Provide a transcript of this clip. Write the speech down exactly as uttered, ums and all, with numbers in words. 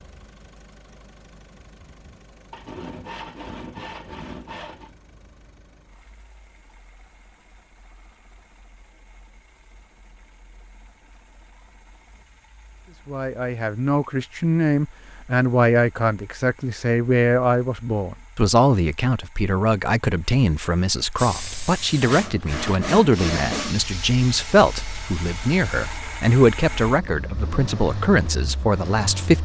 That's why I have no Christian name, and why I can't exactly say where I was born. It was all the account of Peter Rugg I could obtain from Missus Croft, but she directed me to an elderly man, Mister James Felt, who lived near her, and who had kept a record of the principal occurrences for the last fifty